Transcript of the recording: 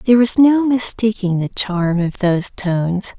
There was no mistaking the charm of those tones.